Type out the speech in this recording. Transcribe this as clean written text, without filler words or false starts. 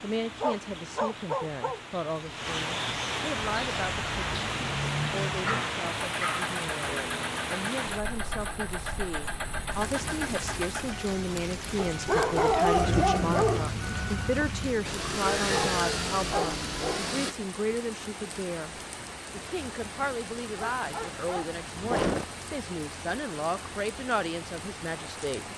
The Mary Cans had the sleeping bag, thought Augustine. He had lied about the chicken, ordered himself of what he knew, and he had let himself be deceived. Augustine had scarcely joined the Manichaeans before the tidings reached Monica. With bitter tears she cried on God to help her. The grief seemed greater than she could bear. The king could hardly believe his eyes when early the next morning his new son-in-law craved an audience of his majesty.